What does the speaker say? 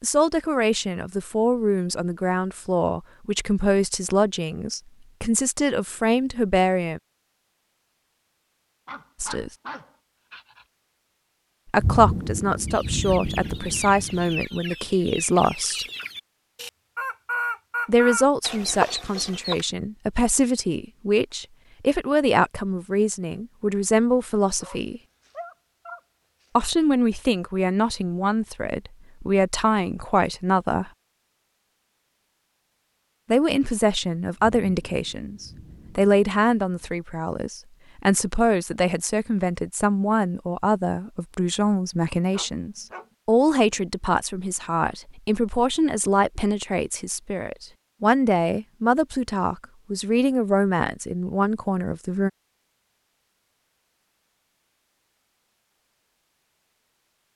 The sole decoration of the 4 rooms on the ground floor, which composed his lodgings, consisted of framed herbarium, a clock does not stop short at the precise moment when the key is lost. There results from such concentration a passivity which, if it were the outcome of reasoning, would resemble philosophy. Often when we think we are knotting one thread, we are tying quite another. They were in possession of other indications. They laid hand on the 3 prowlers, and supposed that they had circumvented some one or other of Brujon's machinations. All hatred departs from his heart, in proportion as light penetrates his spirit. One day, Mother Plutarque was reading a romance in one corner of the room.